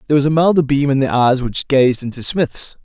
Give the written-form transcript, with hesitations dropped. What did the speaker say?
There was a milder beam in the eyes which gazed into Smith's.